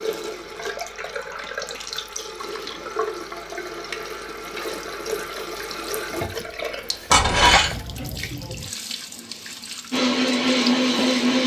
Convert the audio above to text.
(no speech)